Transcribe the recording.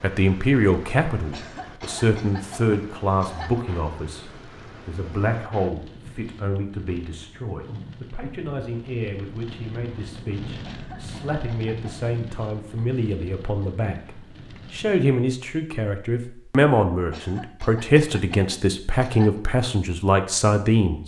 At the Imperial Capital, a certain third-class booking office is a black hole fit only to be destroyed. The patronising air with which he made this speech, slapping me at the same time familiarly upon the back, showed him in his true character of Mammon merchant, protested against this packing of passengers like sardines.